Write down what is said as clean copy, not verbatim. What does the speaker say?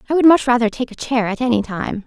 I would much rather take a chair at any time.